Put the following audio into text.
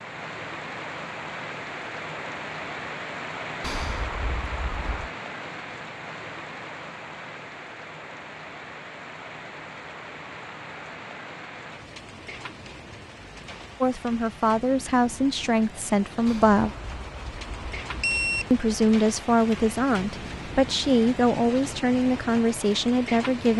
Forth from her father's house in strength sent from above. He presumed as far with his aunt, but she, though always turning the conversation, had never given